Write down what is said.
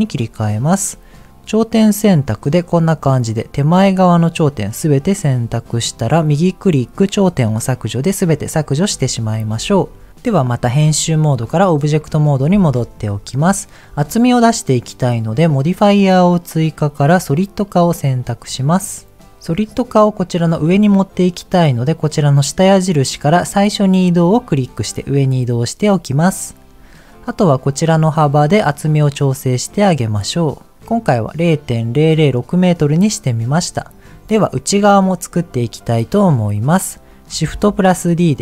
に切り替えます。頂点選択でこんな感じで手前側の頂点すべて選択したら右クリック頂点を削除で全て削除してしまいましょう。ではまた編集モードからオブジェクトモードに戻っておきます。厚みを出していきたいのでモディファイヤーを追加からソリッド化を選択します。ソリッド化をこちらの上に持っていきたいのでこちらの下矢印から最初に移動をクリックして上に移動しておきます。あとはこちらの幅で厚みを調整してあげましょう。今回は 0.006 メートルにしてみました。では内側も作っていきたいと思います。Shift+D で